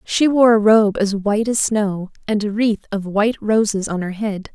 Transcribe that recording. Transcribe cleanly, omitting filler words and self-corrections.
She wore a robe as white as snow and a wreath of white roses on her head.